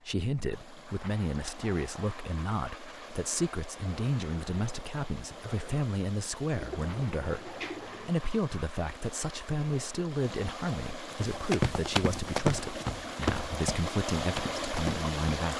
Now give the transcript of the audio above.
She hinted, with many a mysterious look and nod, that secrets endangering the domestic happiness of every family in the square were known to her, and appealed to the fact that such families still lived in harmony as a proof that she was to be trusted. Now, this conflicting evidence depending on line of action.